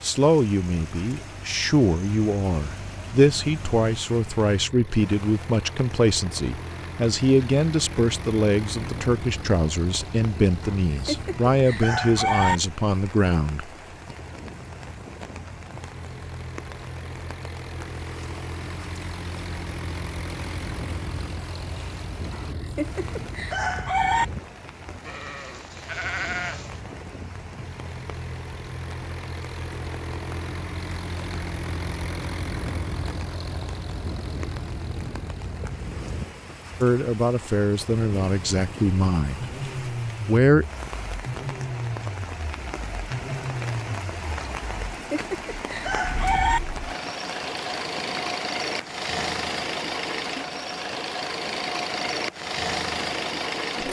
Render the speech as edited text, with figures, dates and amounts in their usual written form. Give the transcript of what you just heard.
Slow you may be, sure you are." This he twice or thrice repeated with much complacency, as he again dispersed the legs of the Turkish trousers and bent the knees. Raya bent his eyes upon the ground. Heard about affairs that are not exactly mine. Where